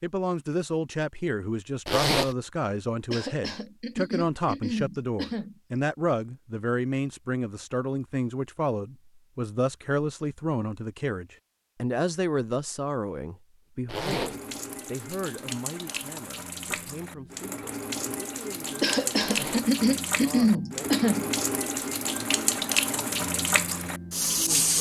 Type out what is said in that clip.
It belongs to this old chap here who has just dropped out of the skies onto his head. Chuck it on top and shut the door. And that rug, the very mainspring of the startling things which followed, was thus carelessly thrown onto the carriage. And as they were thus sorrowing, behold, they heard a mighty clamor that came from